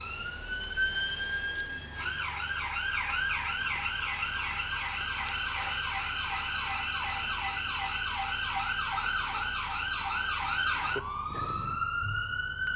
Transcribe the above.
Skip.